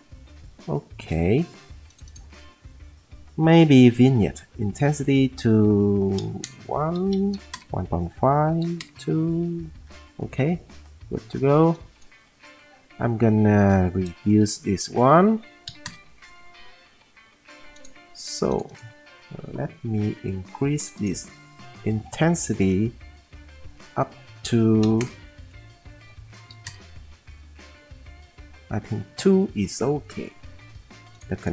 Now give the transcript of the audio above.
Okay. Maybe vignette intensity to 1, 1.5, 2. Okay, good to go. I'm gonna reduce this one. So let me increase this intensity up to, I think 2 is okay.